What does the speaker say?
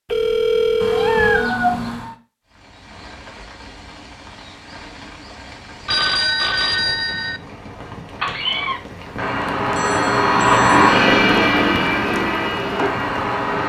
(no speech)